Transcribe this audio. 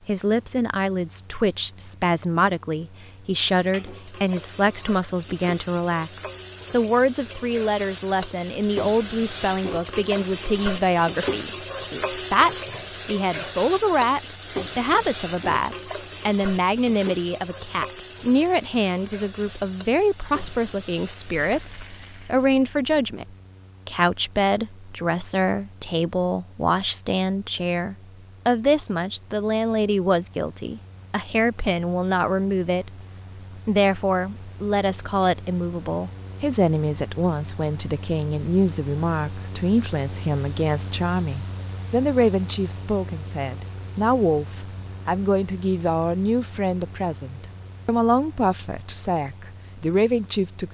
His lips and eyelids twitched spasmodically. He shuddered, and his flexed muscles began to relax. The words of 3 letters lesson in the old blue spelling book begins with Piggy's biography. He was fat, he had the soul of a rat, the habits of a bat, and the magnanimity of a cat. Near at hand was a group of very prosperous-looking spirits arraigned for judgment. Couch bed, dresser, table, washstand, chair. Of this much the landlady was guilty. A hairpin will not remove it. Therefore, let us call it immovable. His enemies at once went to the king and used the remark to influence him against Charming. Then the Raven Chief spoke and said, "Now, Wolf, I'm going to give our new friend a present." From a long puffed sack, the Raven Chief took